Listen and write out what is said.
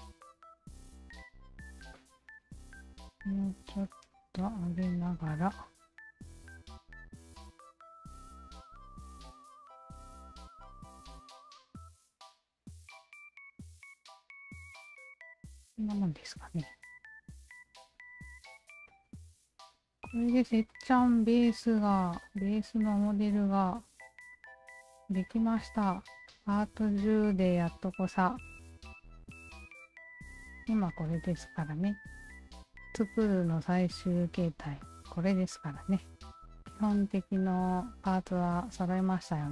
ちょっと上げながら。こんなもんですかね。これでせっちゃんベースのモデルができました。パート10でやっとこさ。今これですからね。作るの最終形態、これですからね。基本的なパーツは揃えましたよね。